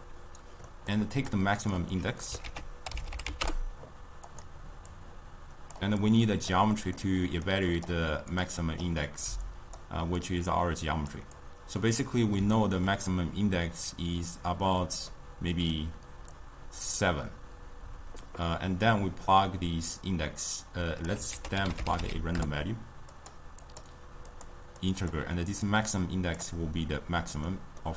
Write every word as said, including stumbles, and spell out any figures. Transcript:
and take the maximum index. And we need a geometry to evaluate the maximum index, uh, which is our geometry. So basically we know the maximum index is about maybe seven. Uh, and then we plug these index. Uh, let's then plug a random value integer, and this maximum index will be the maximum of